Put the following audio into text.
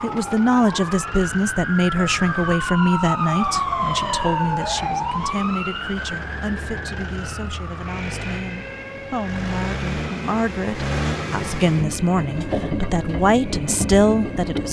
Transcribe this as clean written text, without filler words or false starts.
It was the knowledge of this business that made her shrink away from me that night, when she told me that she was a contaminated creature, unfit to be the associate of an honest man. Oh, Margaret. I was again this morning, but that white and still, that it is